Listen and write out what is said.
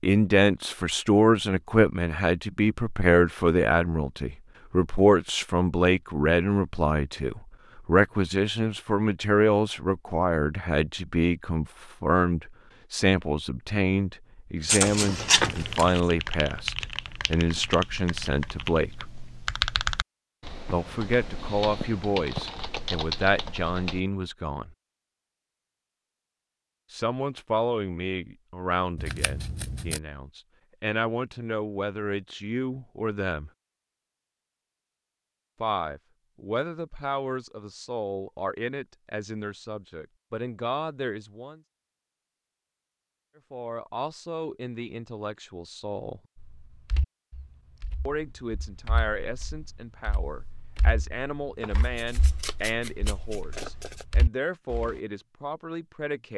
indents for stores and equipment had to be prepared for the Admiralty. Reports from Blake read and replied to. Requisitions for materials required had to be confirmed, samples obtained, examined, and finally passed. An instruction sent to Blake. Don't forget to call off your boys. And with that, John Dean was gone. Someone's following me around again, he announced, and I want to know whether it's you or them. 5. Whether the powers of the soul are in it as in their subject, but in God there is one. Therefore, also in the intellectual soul, according to its entire essence and power, as animal in a man and in a horse, and therefore it is properly predicated